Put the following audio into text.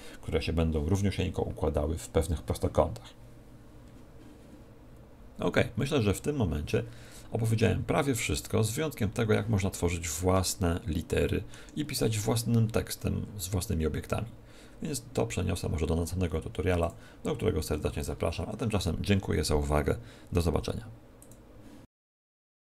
które się będą równiusieńko układały w pewnych prostokątach. Ok, myślę, że w tym momencie opowiedziałem prawie wszystko, z wyjątkiem tego, jak można tworzyć własne litery i pisać własnym tekstem z własnymi obiektami. Więc to przeniosę może do następnego tutoriala, do którego serdecznie zapraszam, a tymczasem dziękuję za uwagę. Do zobaczenia.